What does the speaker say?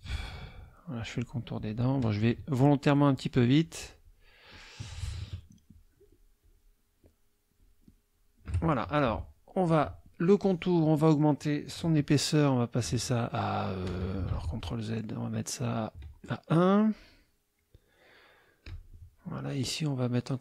Voilà, je fais le contour des dents. Bon, je vais volontairement un petit peu vite. Voilà, alors, le contour, on va augmenter son épaisseur. On va passer ça à... alors, CTRL Z, on va mettre ça à 1. Voilà, ici, on va mettre